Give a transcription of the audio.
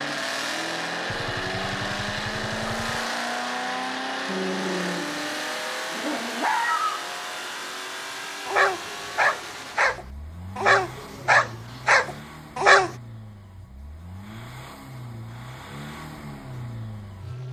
(no speech)